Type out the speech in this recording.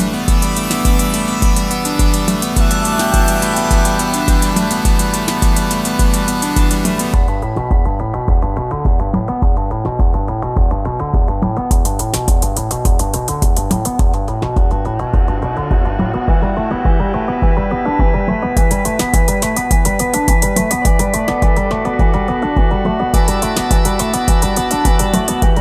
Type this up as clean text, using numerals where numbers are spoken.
(no speech)